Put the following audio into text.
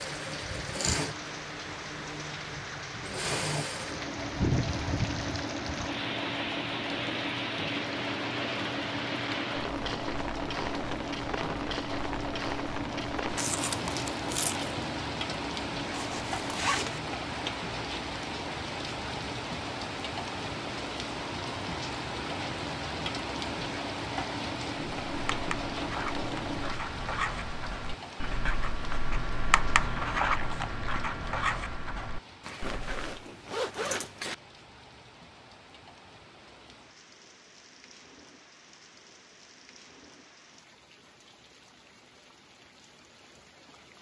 (no speech)